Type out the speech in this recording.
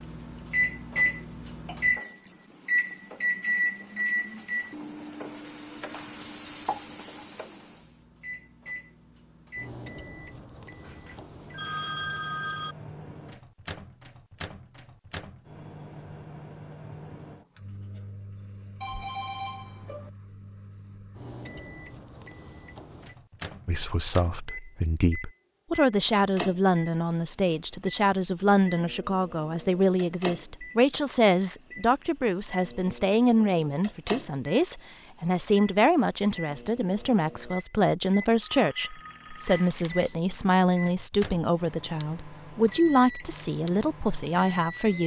voice was soft and deep. What are the shadows of London on the stage to the shadows of London or Chicago as they really exist? Rachel says Dr. Bruce has been staying in Raymond for 2 Sundays and has seemed very much interested in Mr. Maxwell's pledge in the First Church, said Mrs. Whitney, smilingly stooping over the child. Would you like to see a little pussy I have for you?